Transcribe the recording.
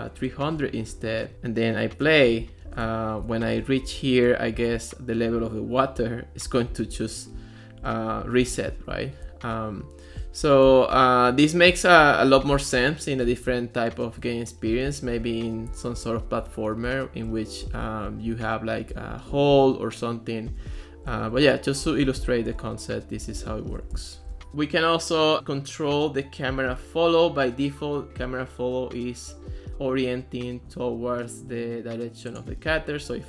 300 instead, and then I play. When I reach here, I guess the level of the water is going to just reset, right? So this makes a lot more sense in a different type of game experience, maybe in some sort of platformer in which you have like a hole or something. But yeah, just to illustrate the concept, this is how it works. We can also control the camera follow. By default, camera follow is orienting towards the direction of the cutter. So if